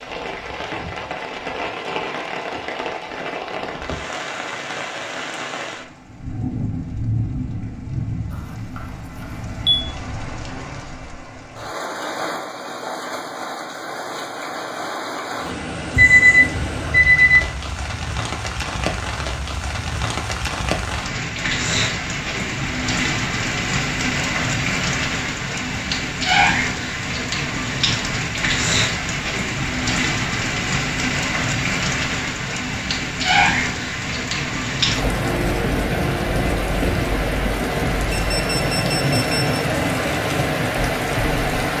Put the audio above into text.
(no speech)